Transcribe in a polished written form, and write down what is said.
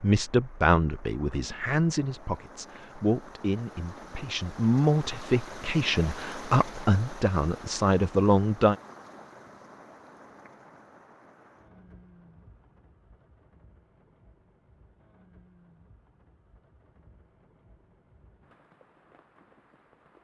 Mr. Bounderby, with his hands in his pockets, walked in impatient mortification up and down at the side of the long dyke.